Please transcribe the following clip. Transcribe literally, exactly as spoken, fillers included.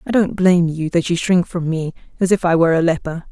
I don't blame you that you shrink from me as if I were a leper.